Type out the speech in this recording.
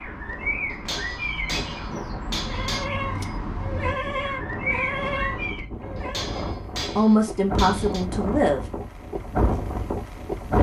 Almost impossible to live.